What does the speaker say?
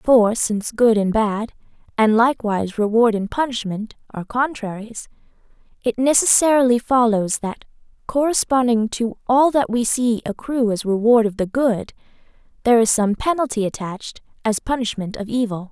For since good and bad, and likewise reward and punishment, are contraries, it necessarily follows that, corresponding to all that we see accrue as reward of the good, there is some penalty attached as punishment of evil.